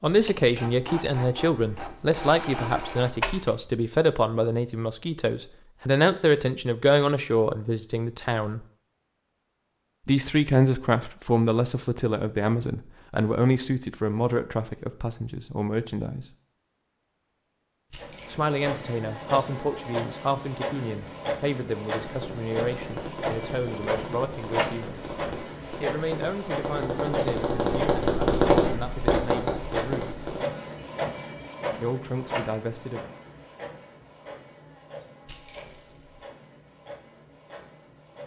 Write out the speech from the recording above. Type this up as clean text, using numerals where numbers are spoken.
On this occasion, Yaquita and her children, less likely perhaps than at Iquitos to be fed upon by the native mosquitoes, had announced their intention of going on ashore and visiting the town. These 3 kinds of craft formed the lesser flotilla of the Amazon, and were only suited for a moderate traffic of passengers or merchandise. Smiling entertainer, half in Portuguese, half in Capunian, favoured them with his customary oration, in a tone of the most rollicking good humour. It remained only to define the frontiers of his amusement as distinct from that of its neighbour, Peru. The old trunks were divested of